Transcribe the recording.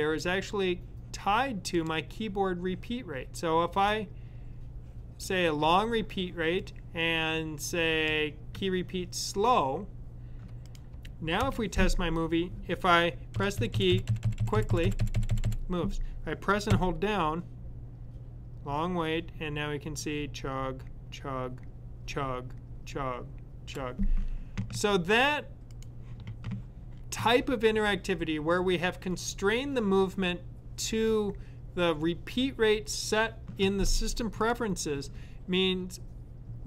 there is actually tied to my keyboard repeat rate. So if I say a long repeat rate and say key repeat slow, now if we test my movie, if I press the key quickly, it moves. If I press and hold down, long wait, and now we can see chug, chug, chug, chug, chug. So that type of interactivity where we have constrained the movement to the repeat rate set in the system preferences means